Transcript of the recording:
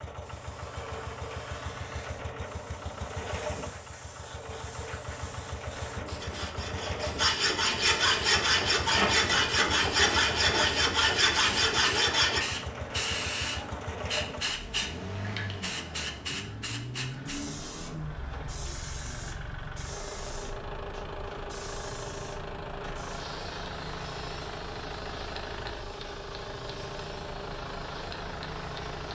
(no speech)